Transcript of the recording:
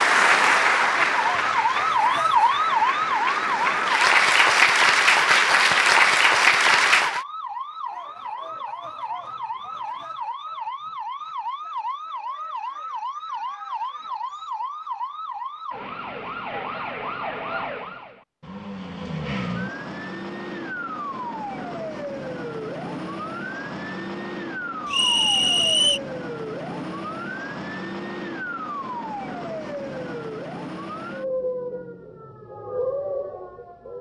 (no speech)